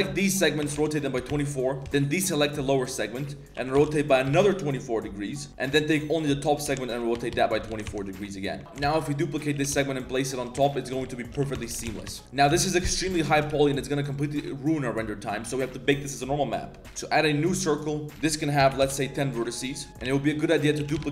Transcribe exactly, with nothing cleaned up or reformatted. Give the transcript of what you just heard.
these segments, rotate them by twenty-four, then deselect the lower segment and rotate by another twenty-four degrees, and then take only the top segment and rotate that by twenty-four degrees again. Now if we duplicate this segment and place it on top, it's going to be perfectly seamless. Now this is extremely high poly and it's going to completely ruin our render time, so we have to bake this as a normal map. So add a new circle. This can have, let's say, ten vertices, and it will be a good idea to duplicate